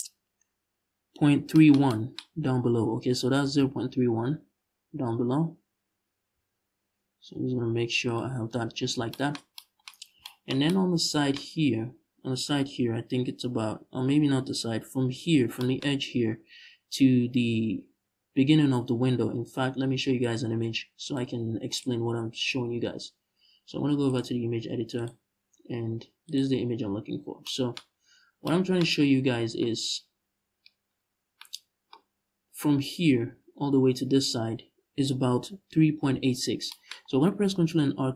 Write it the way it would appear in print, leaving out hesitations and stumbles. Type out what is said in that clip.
0.31 down below. Okay, so that's 0.31 down below. So I'm just going to make sure I have that just like that. And then on the side here, I think it's about, or maybe not the side, from here, from the edge here to the beginning of the window. In fact, let me show you guys an image so I can explain what I'm showing you guys. So I'm going to go over to the image editor, and this is the image I'm looking for. So what I'm trying to show you guys is from here all the way to this side is about 3.86. So I'm going to press Ctrl and R